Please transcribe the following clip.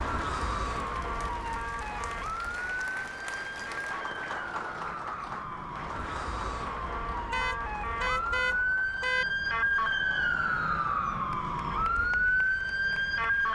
(no speech)